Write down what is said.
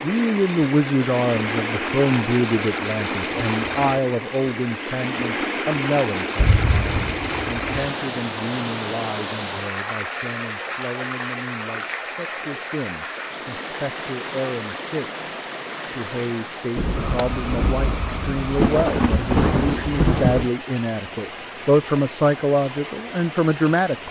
Wielding the wizard arms of the foam brooded Atlantic, An isle of old enchantment, a melancholy isle, Enchanted and dreaming lies on her by channels flowing in the moonlight, spectre thin, where spectre Erin sits To haze Fate's problem of life extremely well, but whose solution is sadly inadequate, both from a psychological and from a dramatic